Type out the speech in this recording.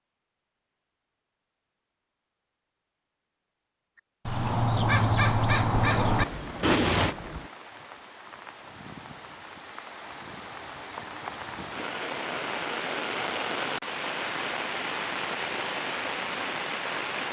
(no speech)